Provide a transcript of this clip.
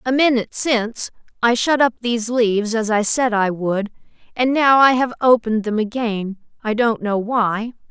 A minute since, I shut up these leaves as I said I would, and now I have opened them again. I don't know why.